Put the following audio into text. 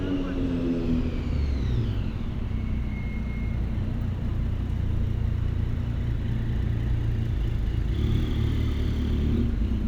(no speech)